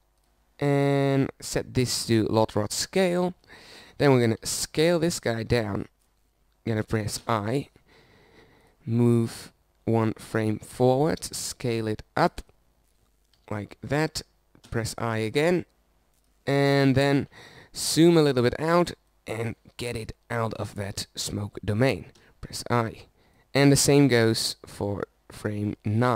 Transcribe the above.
and set this to load rod scale. Then we're going to scale this guy down. I'm going to press I, move 1 frame forward, scale it up like that, press I again, and then zoom a little bit out and get it out of that smoke domain. Press I. And the same goes for frame 9.